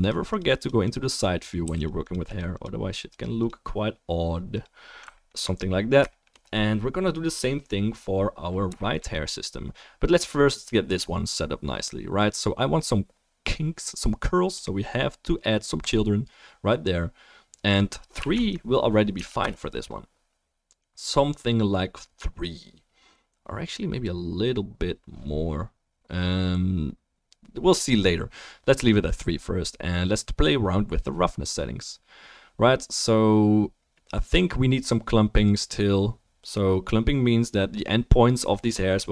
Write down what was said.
Never forget to go into the side view when you're working with hair, otherwise it can look quite odd. Something like that. And we're gonna do the same thing for our right hair system. But let's first get this one set up nicely, right? So I want some kinks, some curls, so we have to add some children right there. And 3 will already be fine for this one. Something like 3. Or actually maybe a little bit more. We'll see later. Let's leave it at 3 first, and let's play around with the roughness settings. Right, so I think we need some clumping still. So clumping means that the endpoints of these hairs will